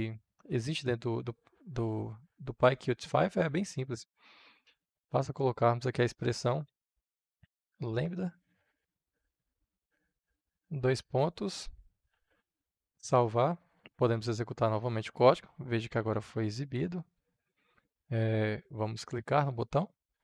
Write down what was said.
existe dentro do PyQt5 é bem simples. Basta colocarmos aqui a expressão lambda, 2 pontos, salvar. Podemos executar novamente o código. Veja que agora foi exibido. Vamos clicar no botão